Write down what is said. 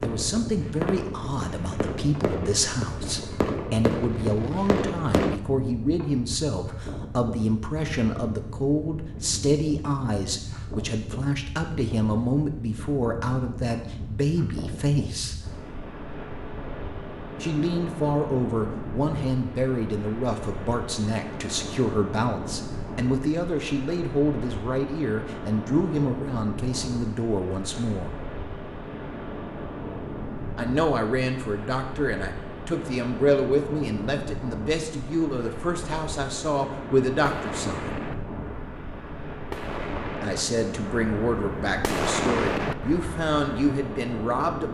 There was something very odd about the people of this house, and it would be a long time before he rid himself of the impression of the cold, steady eyes which had flashed up to him a moment before out of that baby face. She leaned far over, one hand buried in the ruff of Bart's neck to secure her balance, and with the other she laid hold of his right ear and drew him around facing the door once more. I know I ran for a doctor, and I took the umbrella with me and left it in the vestibule of the first house I saw with a doctor's sign. I said, to bring Wardrop back to the story, you found you had been robbed of